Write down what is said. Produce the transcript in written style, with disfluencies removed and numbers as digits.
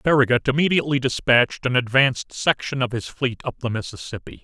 Farragut immediately dispatched an advanced section of his fleet up the Mississippi.